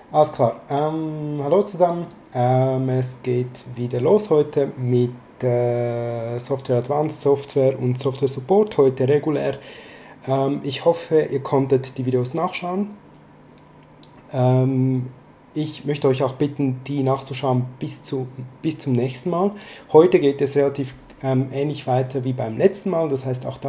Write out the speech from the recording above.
Alles klar. Hallo zusammen. Es geht wieder los heute mit Software Advanced Software und Software Support, heute regulär. Ich hoffe, ihr konntet die Videos nachschauen. Ich möchte euch auch bitten, die nachzuschauen bis zum nächsten Mal. Heute geht es relativ ähnlich weiter wie beim letzten Mal, das heißt auch